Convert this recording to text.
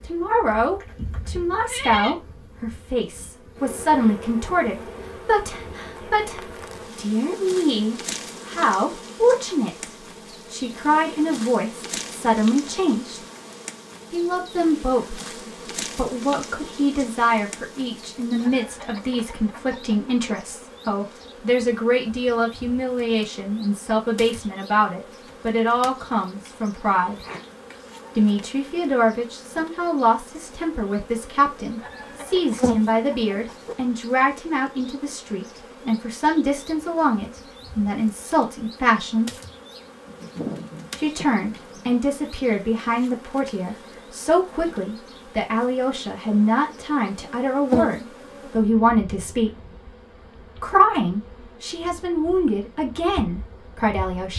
Tomorrow? To Moscow? Her face was suddenly contorted. But, dear me, how fortunate! She cried in a voice suddenly changed. He loved them both, but what could he desire for each in the midst of these conflicting interests? Oh, there's a great deal of humiliation and self-abasement about it, but it all comes from pride. Dmitri Fyodorovich somehow lost his temper with this captain, seized him by the beard, and dragged him out into the street, and for some distance along it, in that insulting fashion. She turned and disappeared behind the portiere so quickly that Alyosha had not time to utter a word, though he wanted to speak. "Crying! She has been wounded again!" cried Alyosha.